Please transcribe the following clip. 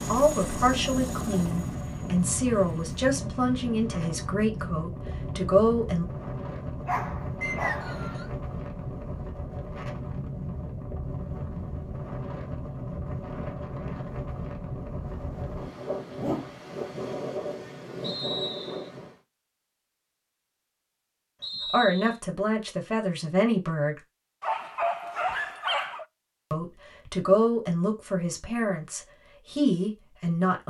All were partially clean, and Cyril was just plunging into his greatcoat to go and... are enough to blanch the feathers of any bird. To go and look for his parents, he, and not